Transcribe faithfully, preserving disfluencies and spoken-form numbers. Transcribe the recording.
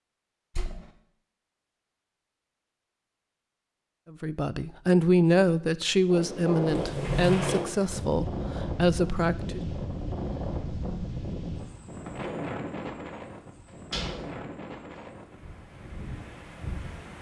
Everybody. And we know that she was eminent and successful as a practitioner.